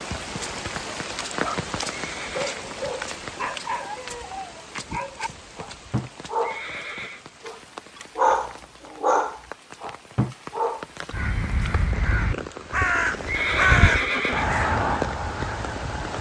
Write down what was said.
(no speech)